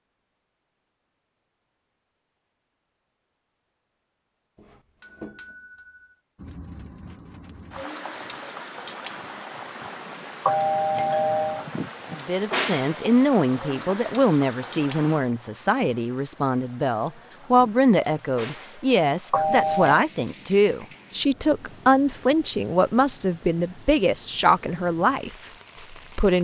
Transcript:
A bit of sense in knowing people that we'll never see when we're in society, responded Belle, while Brenda echoed, yes, that's what I think too. She took unflinching what must have been the biggest shock in her life. Put in